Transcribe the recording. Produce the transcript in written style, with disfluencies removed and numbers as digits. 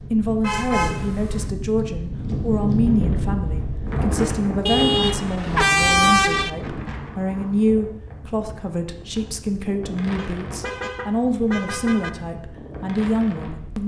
Involuntarily, he noticed a Georgian or Armenian family, consisting of a very handsome old man of Oriental type, wearing a new, cloth-covered sheepskin coat and new boots, an old woman of similar type, and a young woman.